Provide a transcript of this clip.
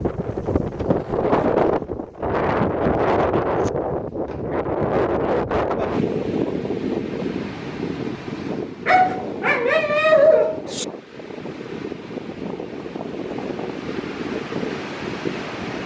(no speech)